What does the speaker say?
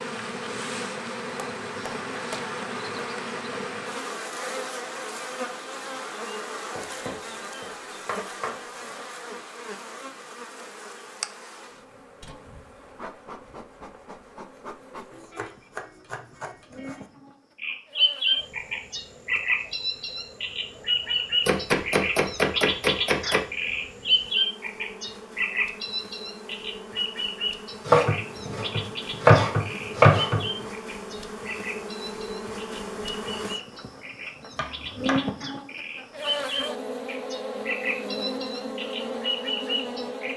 (no speech)